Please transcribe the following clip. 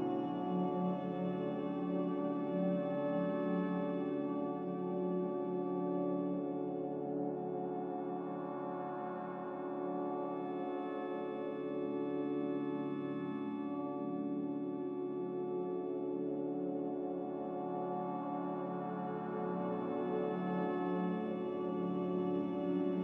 (no speech)